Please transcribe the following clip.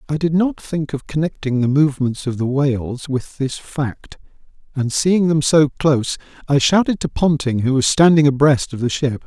I did not think of connecting the movements of the whales with this fact, and seeing them so close, I shouted to Ponting, who was standing abreast of the ship,